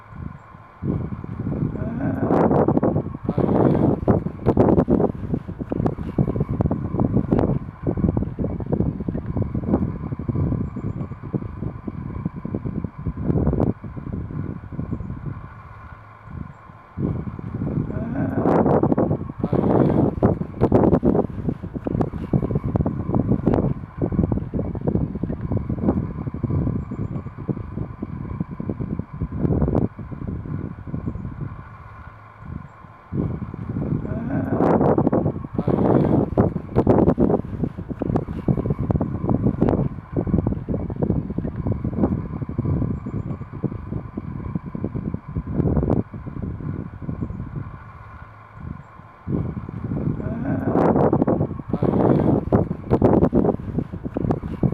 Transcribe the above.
(no speech)